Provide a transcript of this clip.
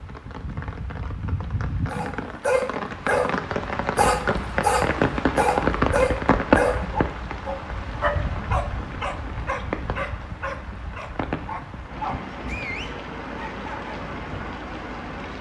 (no speech)